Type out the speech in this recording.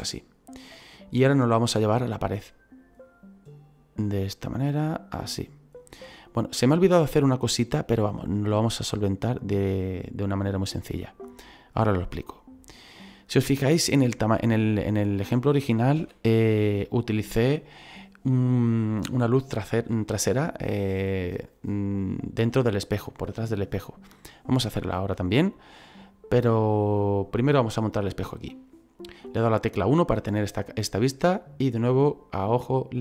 Así. Y ahora nos lo vamos a llevar a la pared. De esta manera, así. Bueno, se me ha olvidado hacer una cosita, pero vamos, lo vamos a solventar de una manera muy sencilla. Ahora lo explico. Si os fijáis en el ejemplo original, utilicé una luz trasera dentro del espejo, por detrás del espejo. Vamos a hacerla ahora también, pero primero vamos a montar el espejo aquí. Le he dado la tecla 1 para tener esta vista y de nuevo a ojo